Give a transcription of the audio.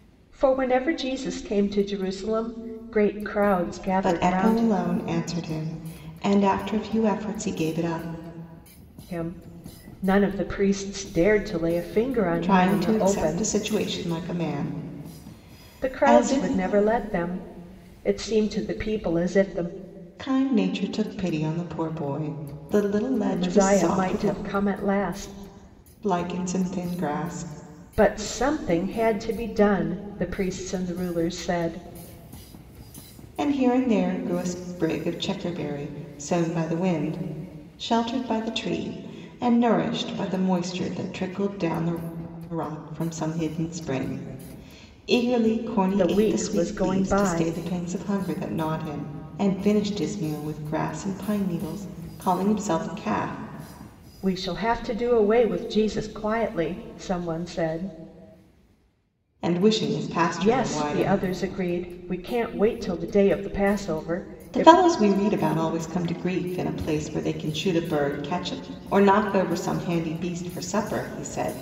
For whenever Jesus came to Jerusalem, great crowds gathered round him. But Echo alone answered him, and after a few efforts he gave it up. None of the priests dared to lay a finger on him, trying to accept the situation like a man. The crowds would never let them. It seemed to the people as if the kind nature took pity on the poor boy. The little ledge was soft might have come at last. Lichens and thin grass. But something had to be done, the priests and the rulers said. And here and there grew a sprig of checkerberry, sown by the wind, sheltered by the tree, and nourished by the moisture that trickled down the rock from some hidden spring. Eagerly Corny ate the sweet leaves to stay the pangs of hunger that gnawed him, and finished his meal with grass and pine needles, calling himself a calf. "We shall have to do away with Jesus quietly," someone said. "And wishing his pasture were wider." Yes, the others agreed. "We can't wait till the day of the Passover." The fellows we read about always come to grief in a place where they can shoot a bird, catch it, or knock over some handy beast for supper, he said.